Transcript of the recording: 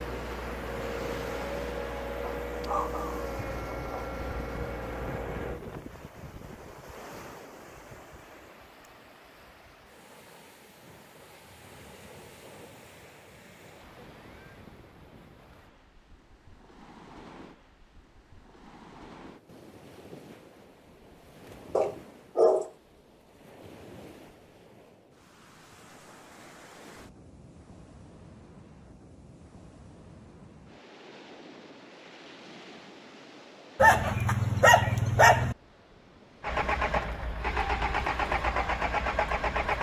(no speech)